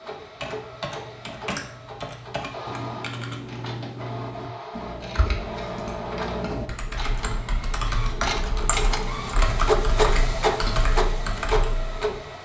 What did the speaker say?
(no speech)